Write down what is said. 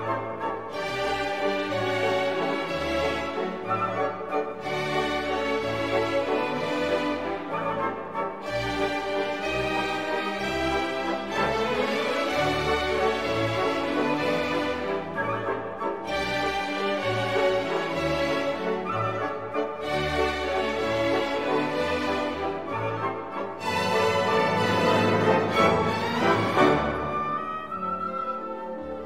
(no speech)